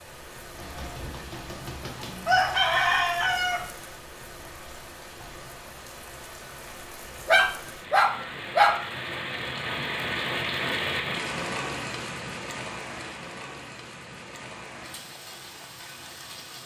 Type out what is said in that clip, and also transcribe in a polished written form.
(no speech)